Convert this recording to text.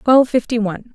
1251.